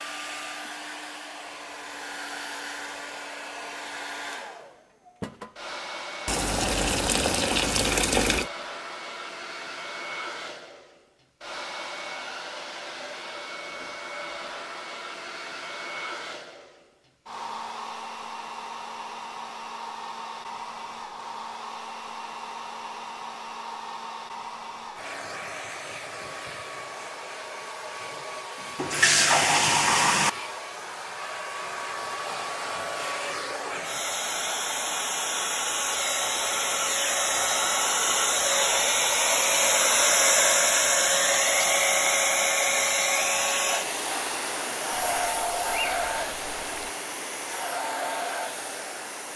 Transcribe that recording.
(no speech)